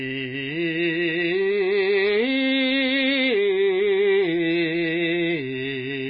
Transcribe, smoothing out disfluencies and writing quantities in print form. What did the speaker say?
(no speech)